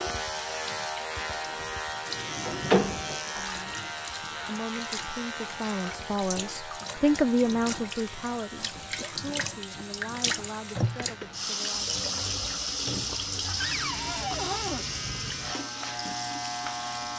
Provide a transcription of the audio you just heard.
A moment of painful silence follows. Think of the amount of brutality, the cruelty, and the lies allowed to spread over the civilized world.